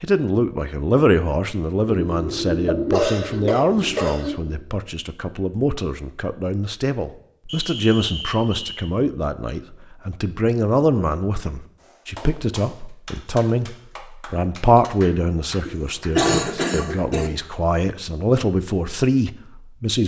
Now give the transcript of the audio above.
He didn't look like a livery horse, and the liveryman said he had bought him from the Armstrongs when they purchased a couple of motors and cut down the stable. Mr. Jamieson promised to come out that night and to bring another man with him. She picked it up and, turning, ran part way down the circular staircase. It got Louise quiet, and a little before 3, Mrs.